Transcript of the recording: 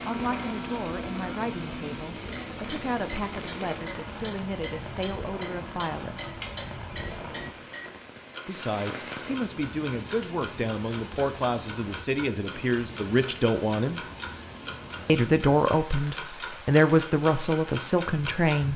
Unlocking a drawer in my writing table, I took out a packet of letters that still emitted a stale odor of violets. Besides, he must be doing a good work down among the poor classes of the city, as it appears the rich don't want him. Later the door opened, and there was the rustle of a silken train.